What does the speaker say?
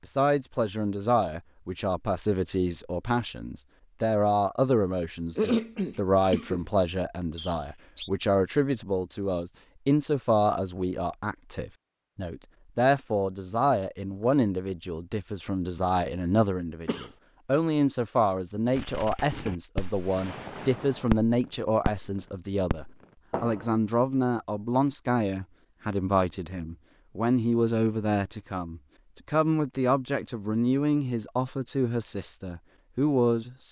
Besides pleasure and desire, which are passivities or passions, there are other emotions derived from pleasure and desire, which are attributable to us insofar as we are active. Note, therefore, desire in one individual differs from desire in another individual, only insofar as the nature or essence of the one differs from the nature or essence of the other. Alexandrovna Oblonskaya had invited him, when he was over there, to come with the object of renewing his offer to her sister, who would,